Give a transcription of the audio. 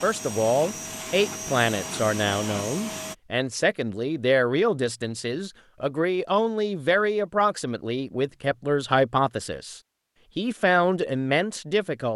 First of all, 8 planets are now known, and secondly, their real distances agree only very approximately with Kepler's hypothesis. He found immense difficulty